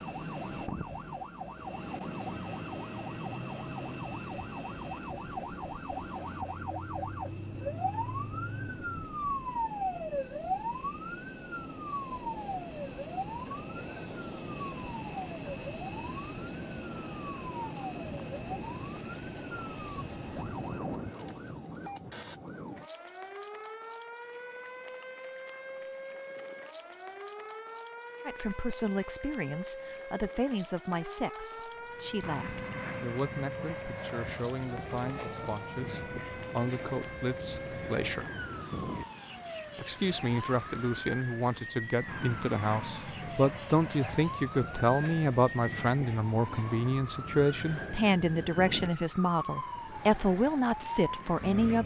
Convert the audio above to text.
From personal experience of the failings of my sex, she laughed. There was an excellent picture showing the find of sponges on the Koettlitz glacier. "Excuse me," interrupted Lucien, who wanted to get into the house, "but don't you think you could tell me about my friend in a more convenient situation?" Hand in the direction of his model. "Ethel will not sit for any other